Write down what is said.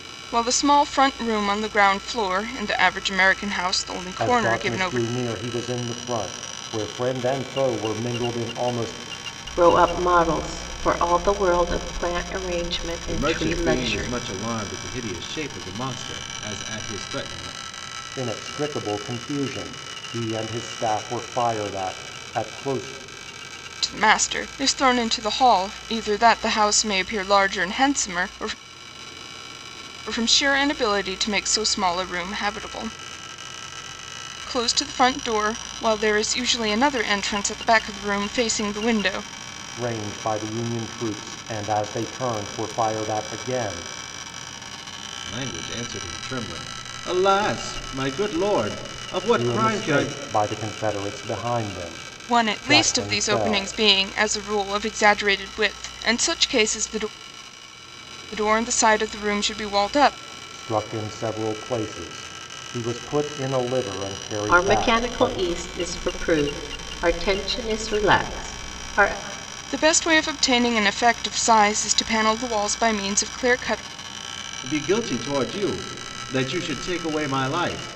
While the small front room on the ground floor, in the average American house, the only corner given over... Near, he was in the front, where friend and foe were mingled in almost... Grow-up models for all the world of plant arrangement and tree luxury. Was much alarmed at the hideous shape of the monster, as at his threatening. Inextricable confusion, he and his staff were fired at close... To the master, is thrown into the hall, either that the house may appear larger and handsomer, or from sheer inability to make so small a room habitable. Close to the front door, while there is usually another entrance at the back of the room facing the window. Ranged by the Union troops, and as they turned, were fired at again. Language answered him trembling. Alas, my good lord, of what crime can I... By the Confederates behind them. One at least of these openings being, as a rule, of exaggerated width. In such cases, the door on the side of the room should be walled up. Struck in several places. He was put in a litter and carried back. Our mechanical east is reproved. Our tension is relaxed. The best way of obtaining an effect of size is to panel the walls by means of clear cut. To be guilty toward you, that you should take away my life.